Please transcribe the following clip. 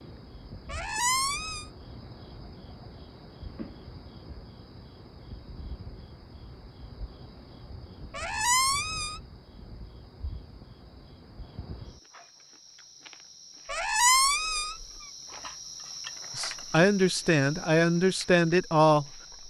I understand it all.